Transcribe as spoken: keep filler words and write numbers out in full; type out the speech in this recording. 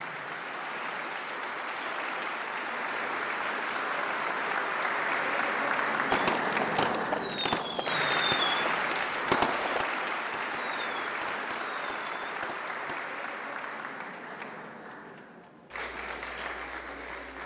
(no speech)